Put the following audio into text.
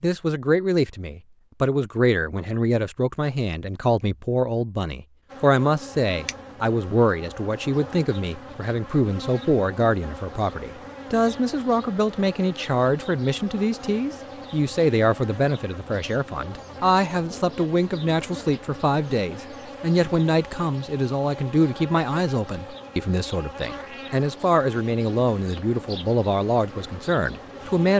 This was a great relief to me, but it was greater when Henrietta stroked my hand and called me poor old Bunny, for I must say I was worried as to what she would think of me for having proven so poor a guardian of her property. "Does Mrs. Rockerbilt make any charge for admission to these teas?" "You say they are for the benefit of the Fresh Air Fund." "I haven't slept a wink of natural sleep for 5 days, and yet when night comes it is all I can do to keep my eyes open." From this sort of thing. And as far as remaining alone in the beautiful Bolivar Lodge was concerned, to a man